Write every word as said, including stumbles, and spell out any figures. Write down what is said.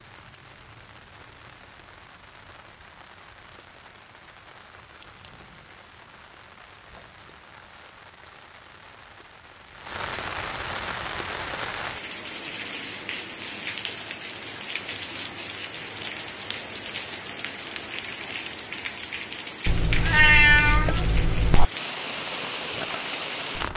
(no speech)